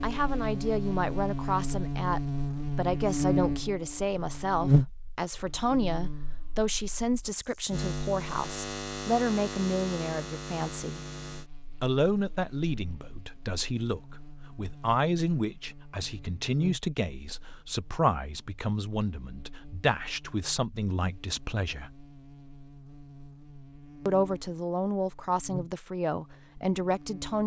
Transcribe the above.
I have an idea you might run across him at, but I guess I don't care to say myself. As for Tonya, though she sends description to the poorhouse, let her make a millionaire of your fancy. Alone at that leading boat does he look, with eyes in which, as he continues to gaze, surprise becomes wonderment, dashed with something like displeasure. Over to the Lone Wolf crossing of the Frio and directed Tonya